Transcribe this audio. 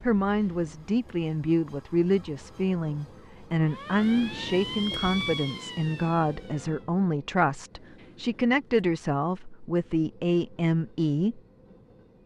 Her mind was deeply imbued with religious feeling and an unshaken confidence in God as her only trust. She connected herself with the AME,